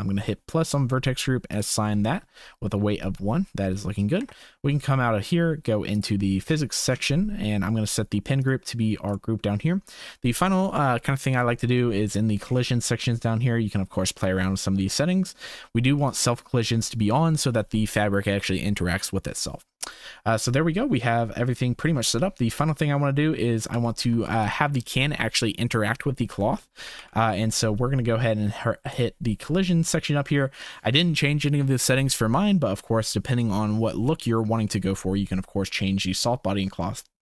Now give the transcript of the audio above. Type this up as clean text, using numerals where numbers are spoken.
I'm going to hit plus on vertex group and assign that with a weight of 1. That is looking good. We can come out of here, go into the physics section, and I'm going to set the pin group to be our group down here. The final kind of thing I like to do is in the collision sections down here, you can of course play around with some of these settings. We do want self collisions to be on so that the fabric actually interacts with itself. So there we go. We have everything pretty much set up. The final thing I want to do is I want to have the can actually interact with the cloth. And so we're going to go ahead and hit the collision section up here. I didn't change any of the settings for mine, but of course, depending on what look you're wanting to go for, you can of course change the soft body and cloth